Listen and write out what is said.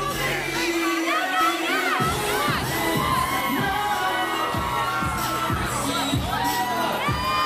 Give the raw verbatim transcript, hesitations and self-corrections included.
(no speech)